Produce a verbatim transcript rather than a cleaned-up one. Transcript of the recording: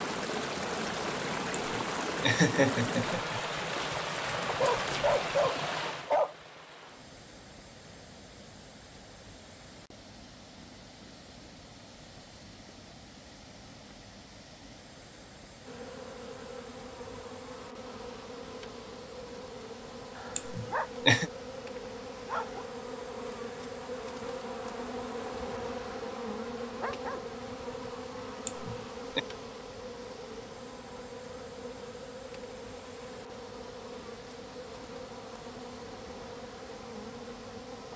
(no speech)